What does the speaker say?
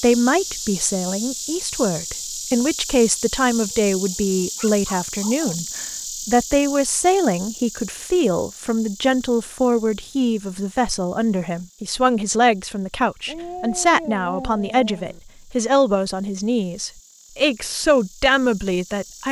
they might be sailing eastward, in which case the time of day would be late afternoon. That they were sailing he could feel from the gentle forward heave of the vessel under him. He swung his legs from the couch, and sat now upon the edge of it, his elbows on his knees. "Aches so damnably that